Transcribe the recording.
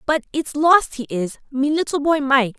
But it's lost he is, me little boy Mike.